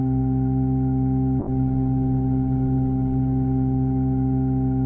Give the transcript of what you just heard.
(no speech)